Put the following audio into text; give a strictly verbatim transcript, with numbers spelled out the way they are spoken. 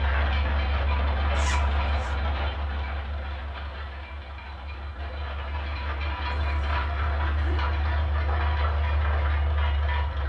(no speech)